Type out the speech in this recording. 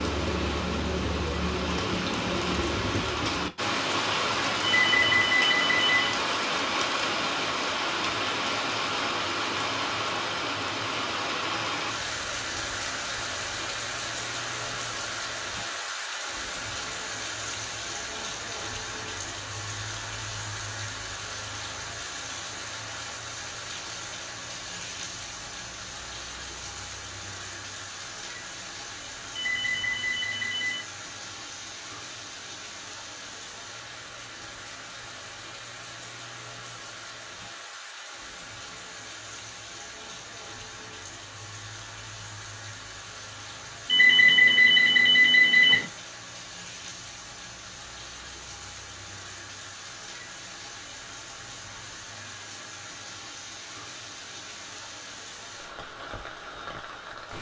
(no speech)